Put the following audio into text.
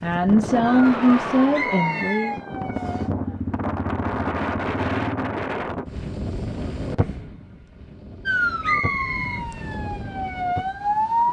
hand sound, he said, and raised.